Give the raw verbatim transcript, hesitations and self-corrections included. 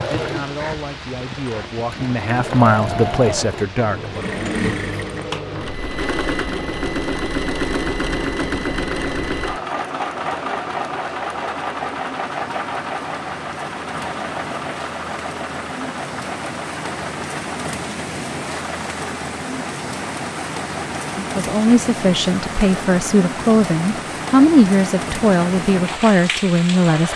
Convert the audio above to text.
I did not at all like the idea of walking the half mile to the place after dark. Was only sufficient to pay for a suit of clothing, how many years of toil would be required to win Yoletta's